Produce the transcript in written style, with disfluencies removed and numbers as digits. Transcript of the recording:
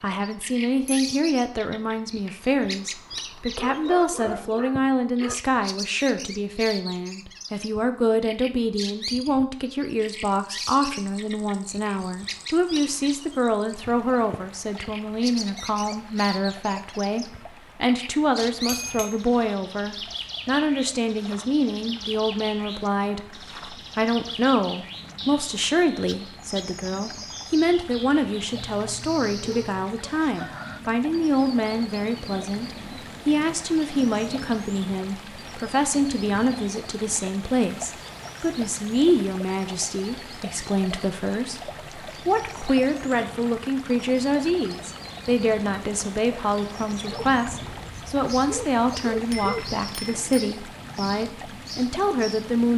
I haven't seen anything here yet that reminds me of fairies, but Captain Bill said a floating island in the sky was sure to be a fairyland. If you are good and obedient, you won't get your ears boxed oftener than once an hour. Two of you seize the girl and throw her over, said Tourmaline in a calm, matter-of-fact way, and 2 others must throw the boy over. Not understanding his meaning, the old man replied, I don't know. Most assuredly, said the girl. He meant that one of you should tell a story to beguile the time. Finding the old man very pleasant, he asked him if he might accompany him, professing to be on a visit to the same place. Goodness me, your majesty, exclaimed the first. What queer, dreadful-looking creatures are these? They dared not disobey Polychrome's request, so at once they all turned and walked back to the city, and tell her that the moon